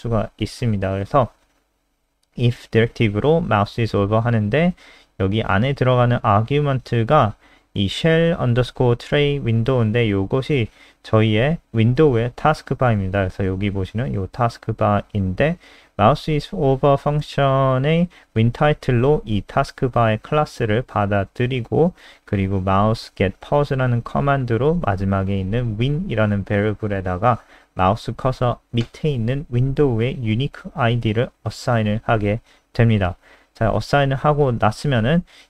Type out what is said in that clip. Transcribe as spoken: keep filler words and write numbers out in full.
수가 있습니다. 그래서 if 디렉티브로 mouse is over 하는데 여기 안에 들어가는 argument가 이 shell underscore tray window인데 이것이 저희의 윈도우의 taskbar입니다. 그래서 여기 보시는 이 taskbar인데 mouse is over 펑션의 win title로 이 taskbar의 클래스를 받아들이고 그리고 mouse get pause라는 커맨드로 마지막에 있는 win이라는 variable에다가 마우스 커서 밑에 있는 윈도우의 unique 아이디를 assign을 하게 됩니다. 자, assign을 하고 났으면은